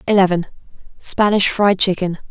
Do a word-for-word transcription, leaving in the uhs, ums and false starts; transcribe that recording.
eleven. Spanish fried chicken.